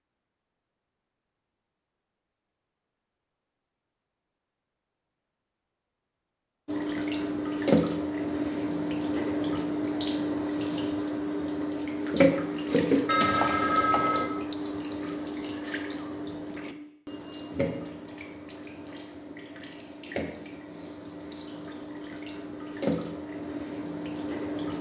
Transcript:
(no speech)